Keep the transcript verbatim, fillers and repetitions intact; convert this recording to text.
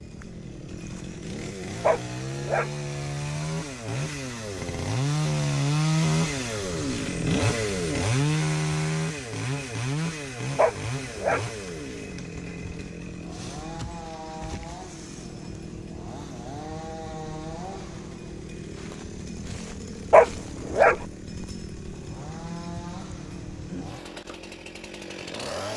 (no speech)